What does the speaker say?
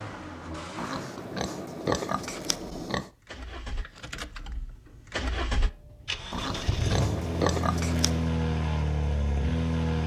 (no speech)